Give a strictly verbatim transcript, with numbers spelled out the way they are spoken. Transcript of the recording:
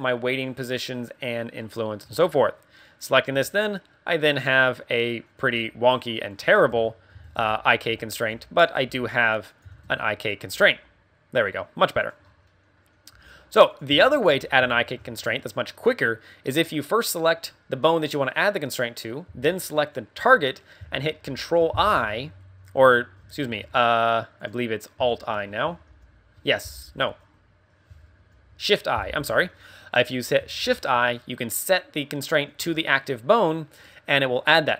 my weighting positions and influence and so forth. Selecting this then, I then have a pretty wonky and terrible uh, I K constraint, but I do have an I K constraint. There we go, much better. So the other way to add an I K constraint that's much quicker is if you first select the bone that you want to add the constraint to, then select the target and hit Control I, or excuse me, uh, I believe it's Alt I now. Yes, no. Shift I, I'm sorry. Uh, if you hit Shift I, you can set the constraint to the active bone and it will add that.